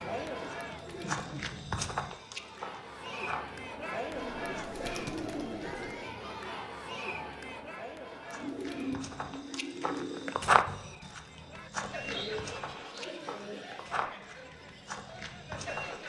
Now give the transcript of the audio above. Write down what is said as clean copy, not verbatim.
(no speech)